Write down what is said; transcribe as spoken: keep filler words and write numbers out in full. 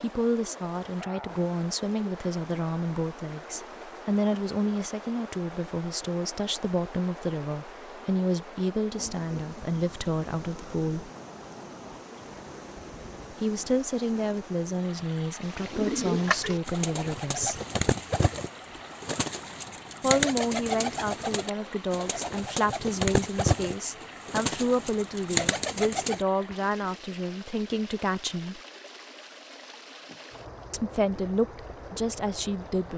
He pulled this hard and tried to go on, swimming with his other arm and both legs. And then it was only a second or two before his toes touched the bottom of the river, and he was able to stand up and lift her out of the pool. He was still sitting there with Liz on his knees, and Cuthbert saw him stoop and give her a kiss. Furthermore, he went up to one of the dogs and flapped his wings in his face and flew up a little way, whilst the dog ran after him, thinking to catch him. Fenton looked just as she did